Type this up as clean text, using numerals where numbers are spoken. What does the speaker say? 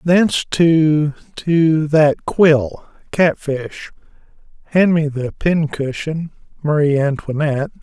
Thence to that quill, catfish. Hand me the pincushion, Marie Antoinette.